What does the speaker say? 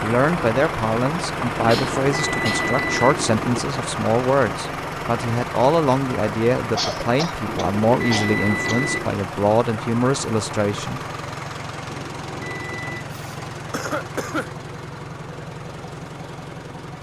learned by their parlance and Bible phrases to construct short sentences of small words, but he had all along the idea that the plain people are more easily influenced by a broad and humorous illustration.